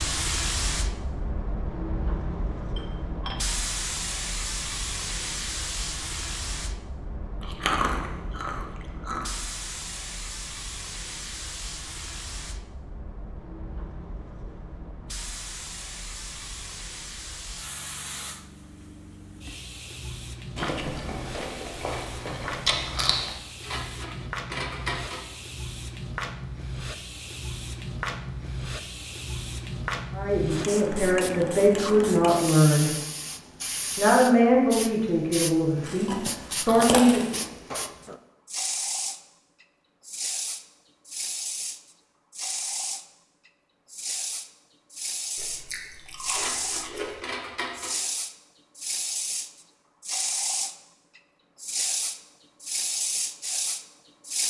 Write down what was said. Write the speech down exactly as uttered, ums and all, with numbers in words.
It became apparent that they could not learn. Not a man believed him capable of defeat. Thornton